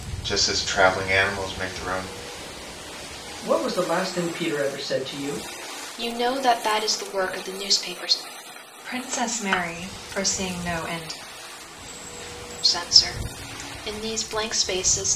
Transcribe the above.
just as traveling animals make their own. What was the last thing Peter ever said to you? You know that is the work of the newspapers. Princess Mary, foreseeing no end. Censor. In these blank spaces,